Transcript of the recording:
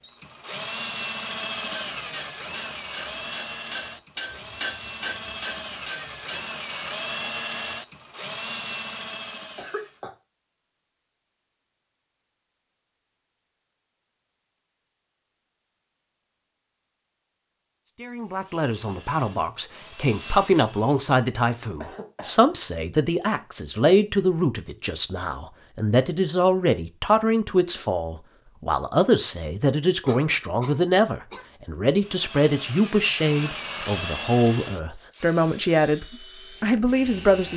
Staring black letters on the paddle box came puffing up alongside the Typhoon. Some say that the axe is laid to the root of it just now, and that it is already tottering to its fall, while others say that it is growing stronger than ever, and ready to spread its Upas shade over the whole earth. After a moment she added, I believe his brother's